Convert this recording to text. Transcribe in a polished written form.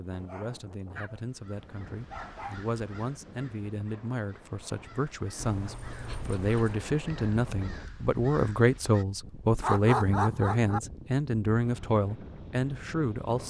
than the rest of the inhabitants of that country, and was at once envied and admired for such virtuous sons, for they were deficient in nothing, but were of great souls, both for laboring with their hands and enduring of toil, and shrewd also.